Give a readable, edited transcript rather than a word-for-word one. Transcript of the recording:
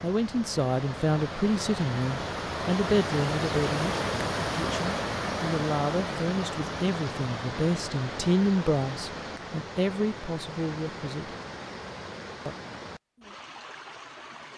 I went inside and found a pretty sitting room, and a bedroom with a bed in it, a kitchen, and a larder furnished with everything of the best in tin and brass, and every possible requisite.